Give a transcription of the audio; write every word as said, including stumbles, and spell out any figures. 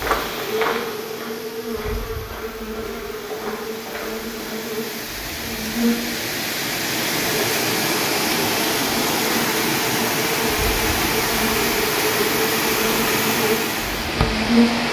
(no speech)